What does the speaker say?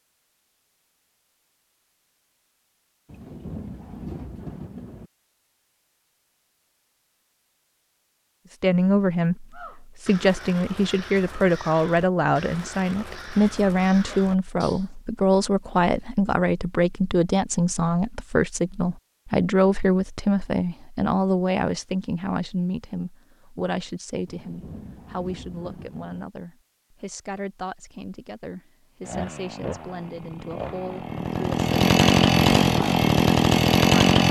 Standing over him, suggesting that he should hear the protocol read aloud and sign it. Mitya ran to and fro. The girls were quiet and got ready to break into a dancing song at the first signal. I drove here with Timofey, and all the way I was thinking how I should meet him, what I should say to him, how we should look at one another. His scattered thoughts came together. His sensations blended into a whole through the